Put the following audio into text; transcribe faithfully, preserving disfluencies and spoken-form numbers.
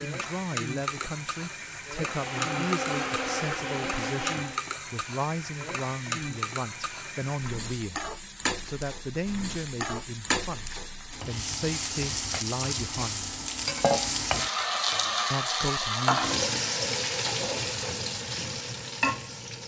dry level country take up an easily accessible position with rising ground to your right than on your rear, so that the danger may be in front and safety lie behind. Not go to meet